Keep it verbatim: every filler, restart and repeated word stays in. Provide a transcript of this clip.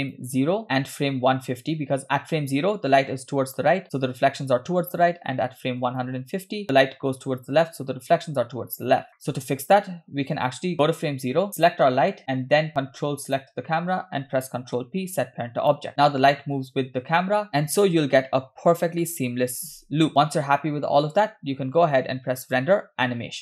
zero and frame one fifty, because at frame zero the light is towards the right, so the reflections are towards the right, and at frame one hundred fifty the light goes towards the left, so the reflections are towards the left. So to fix that, we can actually go to frame zero, select our light, and then control select the camera and press control P, set parent to object. Now the light moves with the camera, and so you'll get a perfectly seamless loop. Once you're happy with all of that, you can go ahead and press render animation.